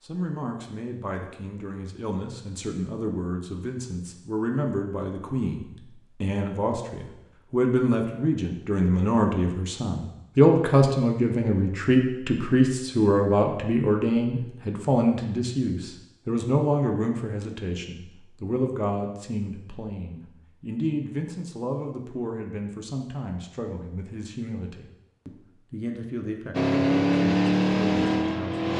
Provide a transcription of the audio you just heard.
Some remarks made by the king during his illness and certain other words of Vincent's were remembered by the queen, Anne of Austria, who had been left regent during the minority of her son. The old custom of giving a retreat to priests who were about to be ordained had fallen into disuse. There was no longer room for hesitation. The will of God seemed plain. Indeed, Vincent's love of the poor had been for some time struggling with his humility. Began to feel the effect.